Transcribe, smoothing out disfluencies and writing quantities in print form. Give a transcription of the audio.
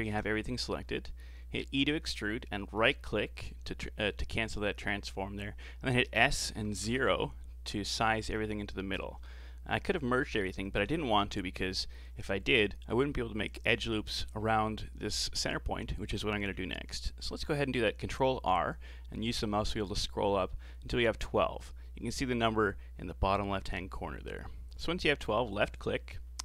you have everything selected. Hit E to extrude and right click to cancel that transform there, and then hit S and 0 to size everything into the middle. I could have merged everything, but I didn't want to, because if I did, I wouldn't be able to make edge loops around this center point, which is what I'm going to do next. So let's go ahead and do that. Control R and use the mouse wheel to scroll up until you have 12. You can see the number in the bottom left hand corner there. So once you have 12, left click,